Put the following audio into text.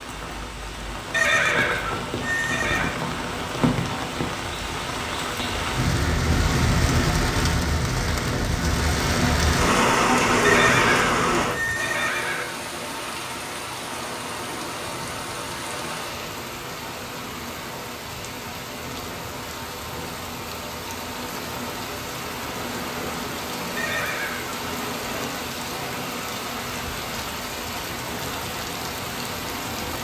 (no speech)